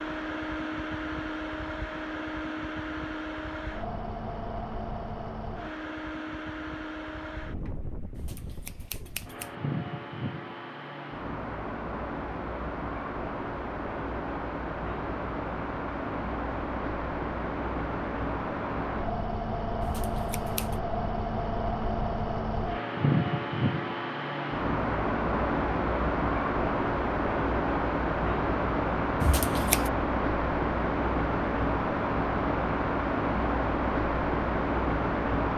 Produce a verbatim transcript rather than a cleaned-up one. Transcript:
(no speech)